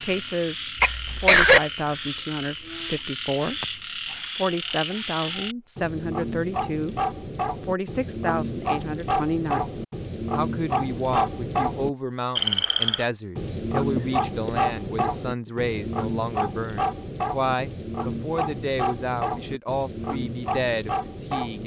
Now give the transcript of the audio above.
Cases 45,254, 47,732, 46,829. How could we walk with you over mountains and deserts till we reach the land where the sun's rays no longer burn? Why, before the day was out we should all three be dead of fatigue